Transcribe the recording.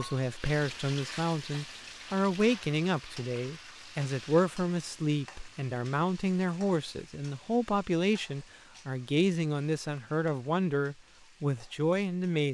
Those who have perished on this fountain are awakening up today, as it were from a sleep, and are mounting their horses, and the whole population are gazing on this unheard of wonder with joy and amazement.